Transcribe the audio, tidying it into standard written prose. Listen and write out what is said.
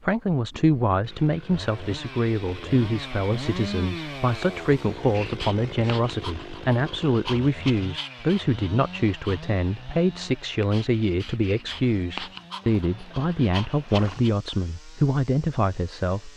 Franklin was too wise to make himself disagreeable to his fellow citizens by such frequent calls upon their generosity, and absolutely refused. Those who did not choose to attend paid 6 shillings a year to be excused, stated by the aunt of one of the yachtsmen, who identified herself